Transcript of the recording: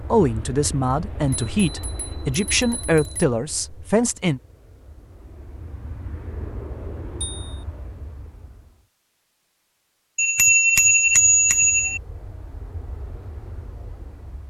Owing to this mud and to heat, Egyptian earth tillers fenced in